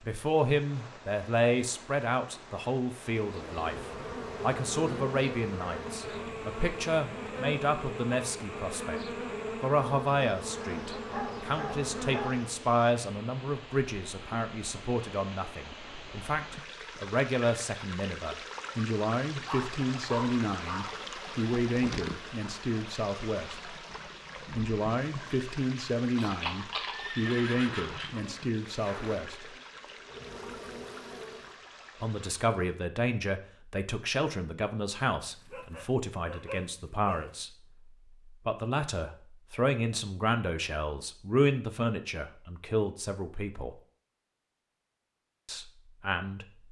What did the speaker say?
Before him there lay spread out the whole field of life, like a sort of Arabian Nights, a picture made up of the Nevsky Prospect, Gorokhovaya Street, countless tapering spires and a number of bridges apparently supported on nothing. In fact, a regular second Nineveh. In July 1579, he weighed anchor and steered southwest. In July 1579, he weighed anchor and steered southwest. On the discovery of their danger, they took shelter in the governor's house and fortified it against the pirates. But the latter, throwing in some Grando shells, ruined the furniture and killed several people. And,